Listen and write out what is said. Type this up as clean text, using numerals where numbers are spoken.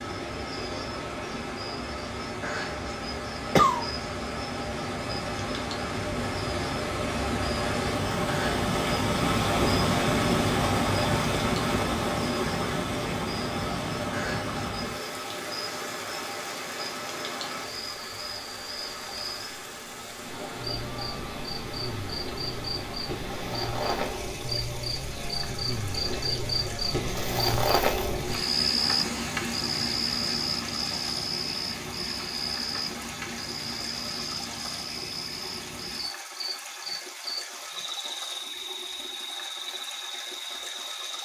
(no speech)